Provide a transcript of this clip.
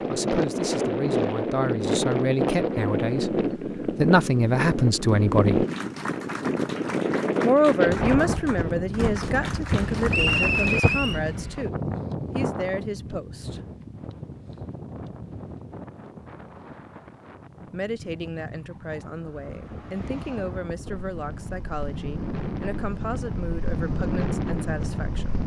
I suppose this is the reason why diaries are so rarely kept nowadays, that nothing ever happens to anybody. Moreover, you must remember that he has got to think of the danger from his comrades too. He's there at his post, meditating that enterprise on the way, and thinking over Mr. Verloc's psychology in a composite mood of repugnance and satisfaction.